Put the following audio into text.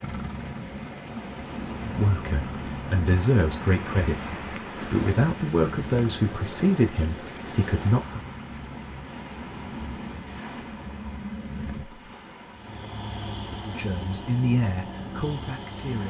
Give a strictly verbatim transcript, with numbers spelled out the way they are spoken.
worker and deserves great credit, but without the work of those who preceded him, he could not. Germs in the air called bacteria